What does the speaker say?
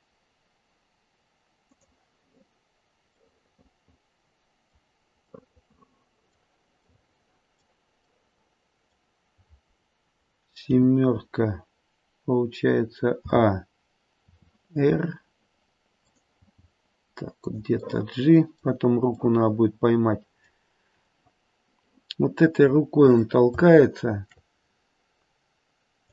Семерка, получается А, Р, так, где-то G, потом руку надо будет поймать. Вот этой рукой он толкается.